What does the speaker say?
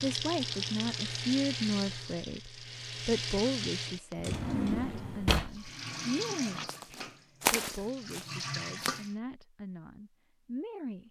His wife was not afeared nor afraid, but boldly she said, and that anon. Mary! But boldly she said, and that anon. Mary!